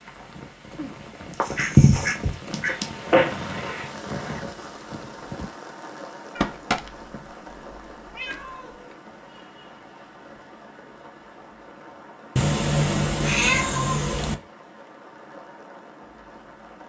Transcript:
(no speech)